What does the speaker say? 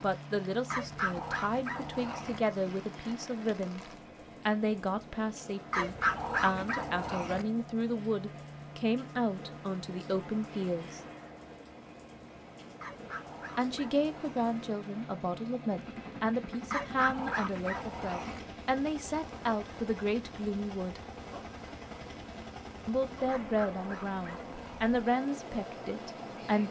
But the little sister tied the twigs together with a piece of ribbon, and they got past safely, and, after running through the wood, came out onto the open fields. And she gave her grandchildren a bottle of milk, and a piece of ham and a loaf of bread, and they set out for the great gloomy wood. They tumbled their bread on the ground, and the wrens pecked it, and